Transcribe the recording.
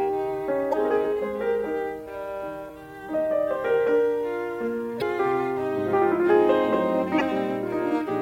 (no speech)